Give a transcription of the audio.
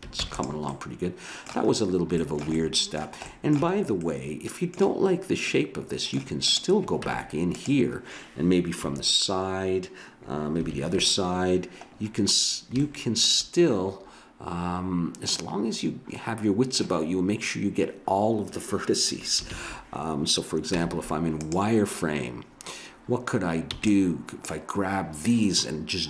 It's coming along pretty good. That was a little bit of a weird step. And by the way, if you don't like the shape of this, you can still go back in here and maybe from the side, maybe the other side, you can still, as long as you have your wits about you, make sure you get all of the vertices. So for example, if I'm in wireframe, what could I do if I grab these and just